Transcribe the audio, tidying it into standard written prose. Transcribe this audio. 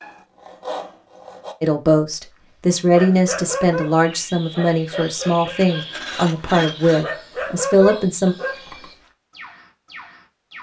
It'll boast this readiness to spend a large sum of money for a small thing on the part of Will, as Philip and some